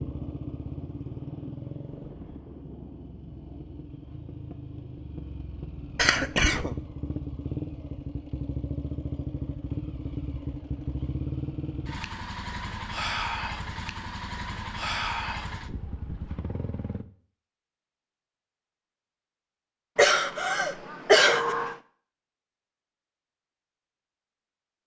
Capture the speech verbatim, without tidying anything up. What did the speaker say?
(no speech)